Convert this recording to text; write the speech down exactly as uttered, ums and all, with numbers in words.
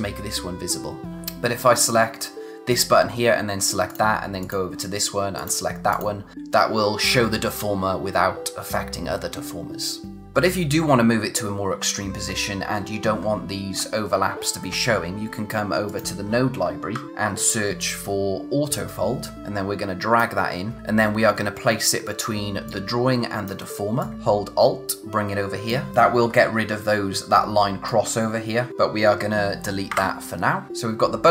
make this one visible. But if I select this button here and then select that and then go over to this one and select that one, that will show the deformer without affecting other deformers. But if you do want to move it to a more extreme position and you don't want these overlaps to be showing, you can come over to the node library and search for autofold, and then we're going to drag that in, and then we are going to place it between the drawing and the deformer. Hold Alt, bring it over here. That will get rid of those that line crossover here, but we are going to delete that for now. So we've got the